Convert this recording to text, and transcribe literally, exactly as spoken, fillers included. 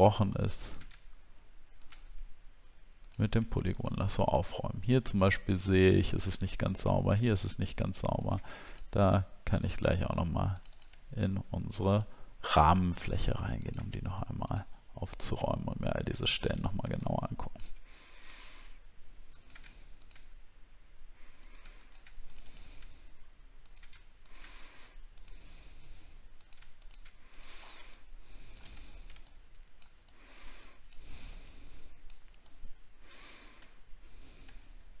gebrochen ist. Mit dem Polygonlasso aufräumen. Hier zum Beispiel sehe ich, ist es nicht ganz sauber, hier ist es nicht ganz sauber. Da kann ich gleich auch nochmal in unsere Rahmenfläche reingehen, um die noch einmal aufzuräumen und mir all diese Stellen nochmal genauer angucken.